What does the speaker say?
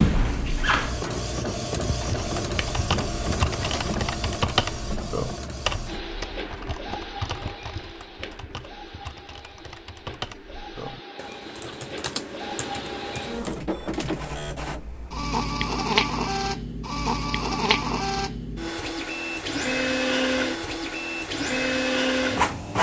So.